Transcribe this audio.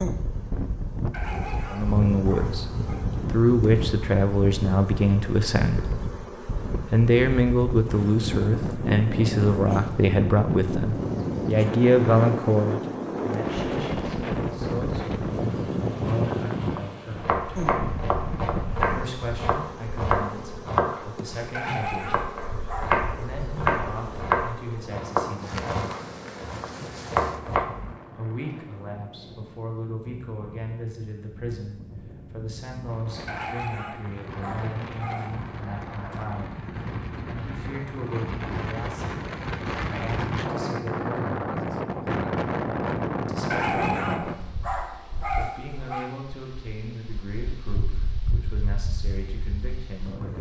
down among the woods, through which the travellers now began to ascend, and there mingled with the loose earth and pieces of rock they had brought with them. The idea of Valancourt in that spacious and so extremely well-occupied apartment. The first question I could not answer, but the second I did, and then he went off into his ecstasies again. A week elapsed before Ludovico again visited the prison, for the sentinels during that period were more inly not went by, and he feared to awaken curiosity by asking to see their ordinances, and to speak out about them; but being unable to obtain the degree of proof which was necessary to convict him of